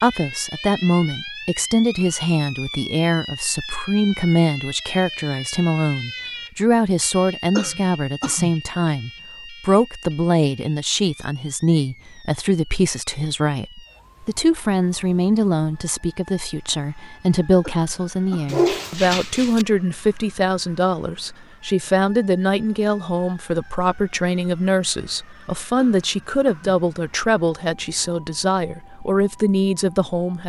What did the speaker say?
Athos, at that moment, extended his hand with the air of supreme command which characterized him alone, drew out his sword and the scabbard at the same time, broke the blade in the sheath on his knee, and threw the pieces to his right. The two friends remained alone to speak of the future and to build castles in the air. About $250,000, she founded the Nightingale Home for the Proper Training of Nurses, a fund that she could have doubled or trebled had she so desired, or if the needs of the home had